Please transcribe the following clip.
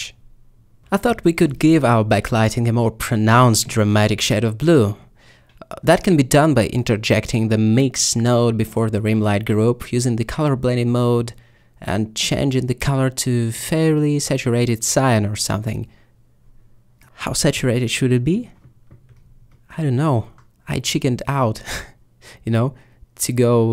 I thought we could give our backlighting a more pronounced dramatic shade of blue. That can be done by interjecting the mix node before the rim light group using the color blending mode and changing the color to fairly saturated cyan or something. How saturated should it be? I don't know. I chickened out, you know, to go